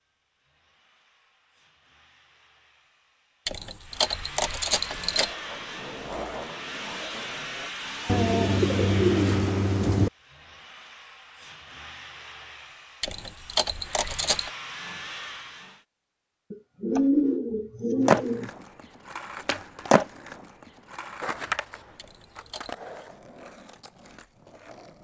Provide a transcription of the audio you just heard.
(no speech)